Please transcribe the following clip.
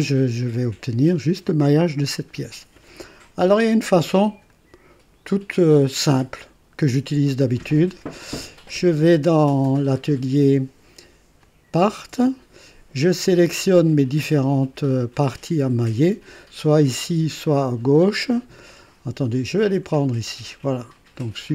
Je vais obtenir juste le maillage de cette pièce. Alors il y a une façon toute simple que j'utilise d'habitude. Je vais dans l'atelier Part, je sélectionne mes différentes parties à mailler, soit ici, soit à gauche. Attendez, je vais les prendre ici, voilà. Donc